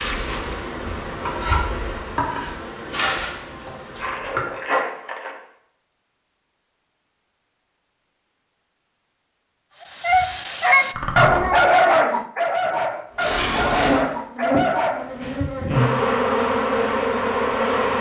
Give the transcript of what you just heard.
(no speech)